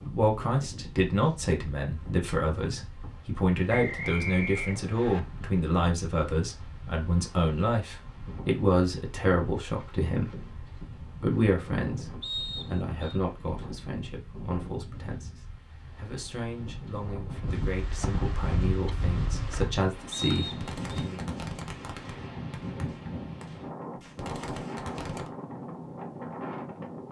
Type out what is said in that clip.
While Christ did not say to men, live for others, he pointed out that there was no difference at all between the lives of others and one's own life. It was a terrible shock to him. But we are friends, and I have not got his friendship on false pretenses. I have a strange longing for the great, simple primeval things, such as the sea.